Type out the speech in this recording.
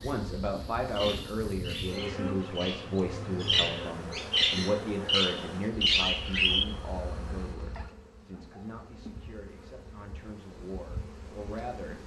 Once, about 5 hours earlier, he had listened to his wife's voice through the telephone, and what he had heard had nearly caused him to leave all and go to it, since it could not be secured except on terms of war, or rather,